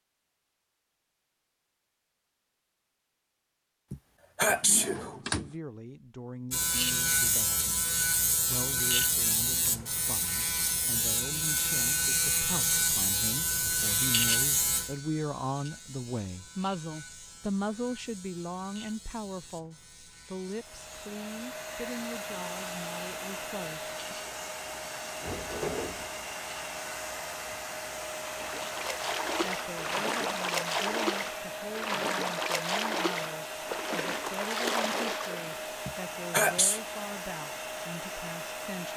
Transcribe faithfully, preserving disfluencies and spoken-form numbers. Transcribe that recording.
Severely during this year's development. Well, we are surrounded by spies, and our only chance is to pounce upon him, for he knows that we are on the way. Muzzle. The muzzle should be long and powerful. The lips clean, fitting the jaws moderately close. After a good enough to hold on for many hours, it is credited in history that goes very far back into past centuries.